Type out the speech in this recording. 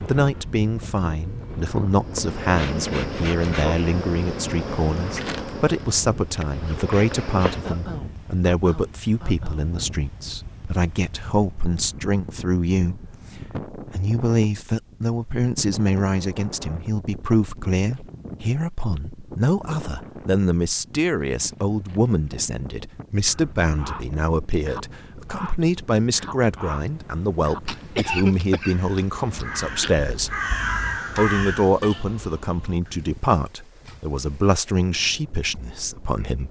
The night being fine, little knots of hands were here and there lingering at street corners, but it was supper time of the greater part of them, and there were but few people in the streets. But I get hope and strength through you, and you believe that though appearances may rise against him, he'll be proved clear? Hereupon, no other than the mysterious old woman descended. Mr. Bounderby now appeared, accompanied by Mr. Gradgrind and the whelp, with whom he had been holding conference upstairs. Holding the door open for the company to depart, there was a blustering sheepishness upon him,